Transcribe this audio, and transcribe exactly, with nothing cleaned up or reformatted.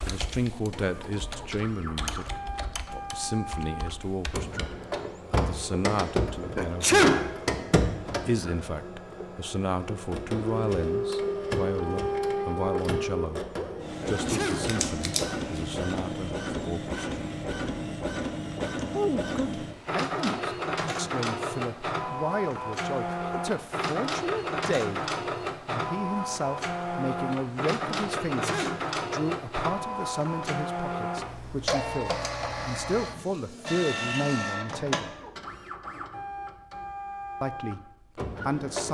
The string quartet is to chamber music, the symphony is to orchestra, and the sonata to piano is in fact a sonata for two violins, viola and violoncello, just as the symphony is a sonata for orchestra. Oh, good heavens! Exclaimed Philip, wild with joy. It's a fortunate day! And he himself, making a rake of his fingers, drew a part of the sum into his pockets, which he filled, and still full of third remained on the table. Lightly, and as